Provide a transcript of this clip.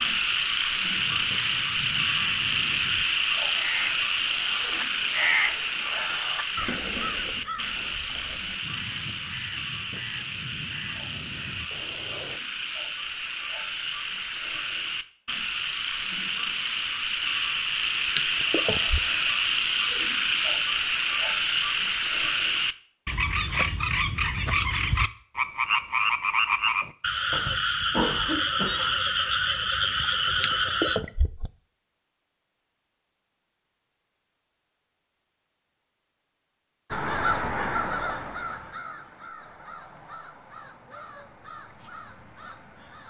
(no speech)